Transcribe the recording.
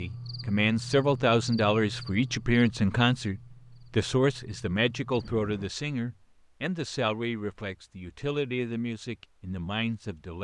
commands several $1,000s for each appearance in concert. The source is the magical throat of the singer, and the salary reflects the utility of the music in the minds of